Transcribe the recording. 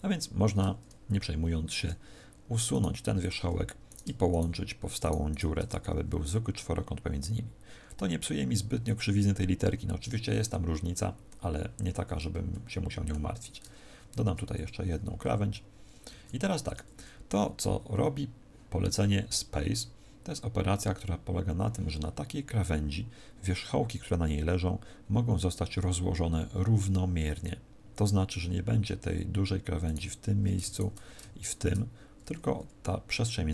A więc można, nie przejmując się, usunąć ten wierzchołek i połączyć powstałą dziurę, tak aby był zwykły czworokąt pomiędzy nimi. To nie psuje mi zbytnio krzywizny tej literki. No oczywiście jest tam różnica, ale nie taka, żebym się musiał nią martwić. Dodam tutaj jeszcze jedną krawędź. I teraz tak, to co robi polecenie Space, to jest operacja, która polega na tym, że na takiej krawędzi wierzchołki, które na niej leżą, mogą zostać rozłożone równomiernie. To znaczy, że nie będzie tej dużej krawędzi w tym miejscu i w tym, tylko ta przestrzeń